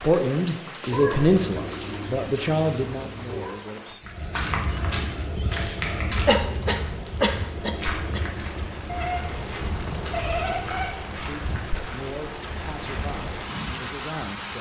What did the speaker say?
Portland is a peninsula, but the child did not know what it more passerby was around.